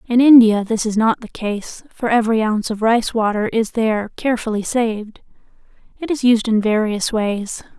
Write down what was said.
In India, this is not the case, for every ounce of rice water is there carefully saved. It is used in various ways,